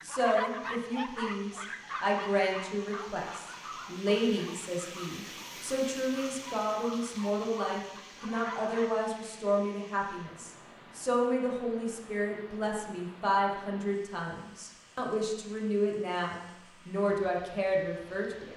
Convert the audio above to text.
So, if you please, I grant your request. Lady, says he, so truly as God in his mortal life cannot otherwise restore me to happiness, so may the Holy Spirit bless me 500 times. I don't wish to renew it now, nor do I care to refer to it.